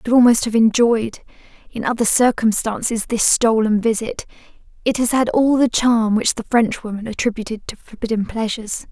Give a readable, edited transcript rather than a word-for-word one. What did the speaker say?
I'd almost have enjoyed, in other circumstances, this stolen visit. It has had all the charm which the Frenchwoman attributed to forbidden pleasures.